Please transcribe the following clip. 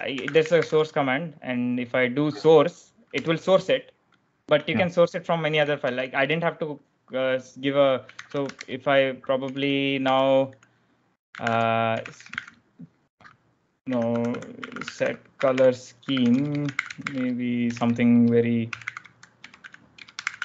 there's a source command, and if I do source, it will source it. But you can source it from any other file. Like I didn't have to give a. So if I probably now set color scheme, maybe something very